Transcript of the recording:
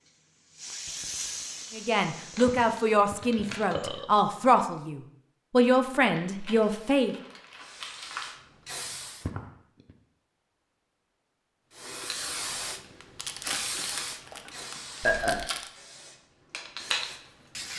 Again, look out for your skinny throat. I'll throttle you. Well, your friend, your fave...